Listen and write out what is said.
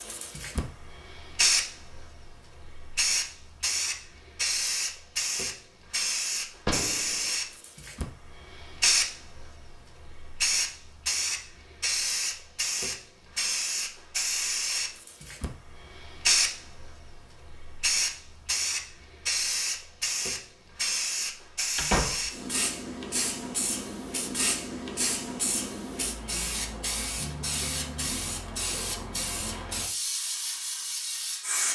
(no speech)